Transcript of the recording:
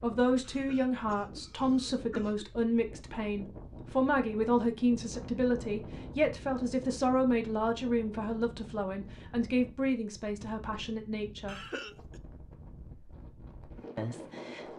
Of those two young hearts, Tom's suffered the most unmixed pain, for Maggie, with all her keen susceptibility, yet felt as if the sorrow made larger room for her love to flow in, and gave breathing space to her passionate nature.